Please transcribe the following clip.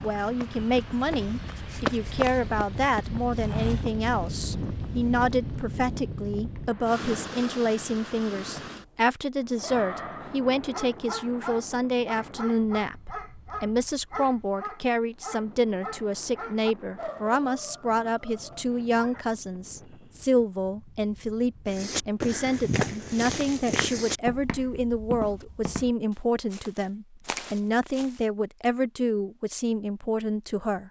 Well, you can make money if you care about that more than anything else." He nodded prophetically above his interlacing fingers. After the dessert he went to take his usual Sunday afternoon nap, and Mrs. Kronborg carried some dinner to a sick neighbor. Ramus brought up his 2 young cousins, Silvo and Felipe, and presented them. Nothing that she would ever do in the world would seem important to them, and nothing they would ever do would seem important to her.